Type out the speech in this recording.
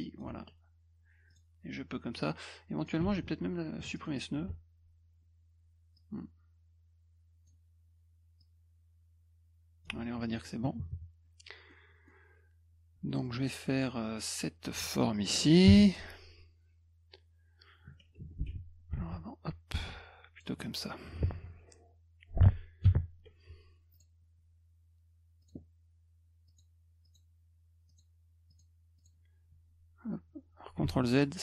Voilà. Et je peux comme ça. Éventuellement, j'ai peut-être même supprimé ce nœud. Allez, on va dire que c'est bon. Donc je vais faire cette forme ici. Alors avant, hop, plutôt comme ça. Hop, CTRL Z.